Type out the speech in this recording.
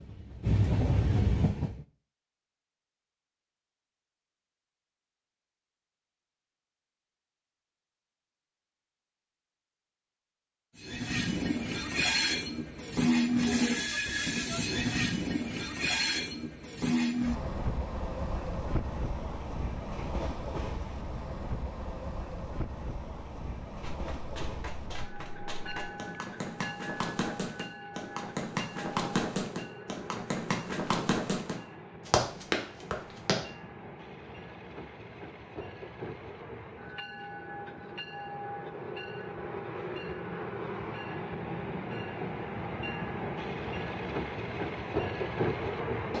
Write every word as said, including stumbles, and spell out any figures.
(no speech)